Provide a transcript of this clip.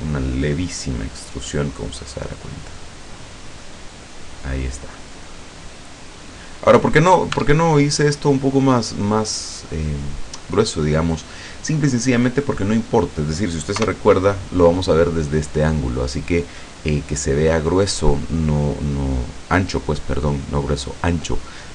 una levísima extrusión, como usted se dará cuenta. Ahí está. Ahora, ¿por qué no hice esto un poco más grueso, digamos? Simple y sencillamente porque no importa. Es decir, si usted se recuerda, lo vamos a ver desde este ángulo. Así que se vea grueso, ancho, pues, perdón, no grueso, ancho,